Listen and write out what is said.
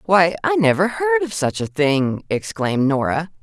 "Why, I never heard of such a thing!" exclaimed Nora.